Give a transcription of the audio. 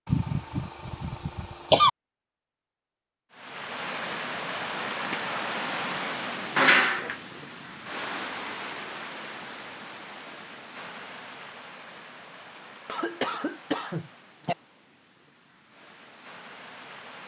(no speech)